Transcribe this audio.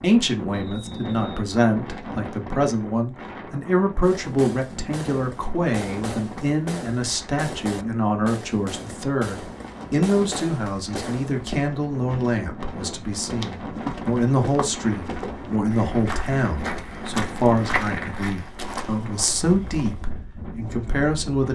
Ancient Weymouth did not present, like the present one, an irreproachable rectangular quay with an inn and a statue in honor of George III. In those two houses neither candle nor lamp was to be seen, nor in the whole street, nor in the whole town, so far as I could read. But it was so deep, in comparison with